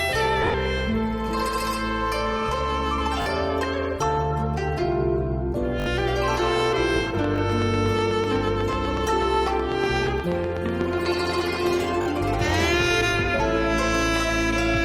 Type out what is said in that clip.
(no speech)